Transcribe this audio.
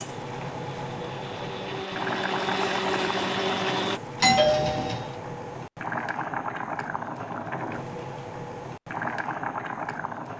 (no speech)